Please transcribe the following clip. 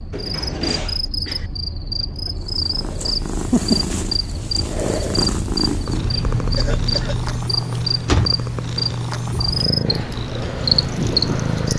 (no speech)